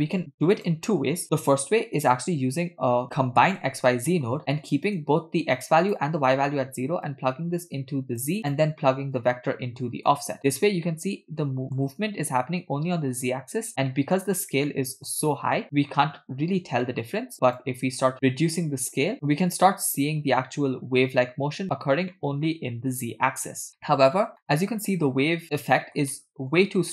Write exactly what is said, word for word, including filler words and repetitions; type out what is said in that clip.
We can do it in two ways. The first way is actually using a combined X Y Z node and keeping both the X value and the Y value at zero and plugging this into the Z and then plugging the vector into the offset. This way you can see the mo movement is happening only on the Z axis, and because the scale is so high, we can't really tell the difference. But if we start reducing the scale, we can start seeing the actual wave-like motion occurring only in the Z axis. However, as you can see, the wave effect is way too